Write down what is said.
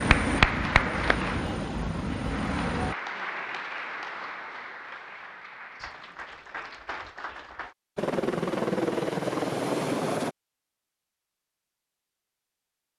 (no speech)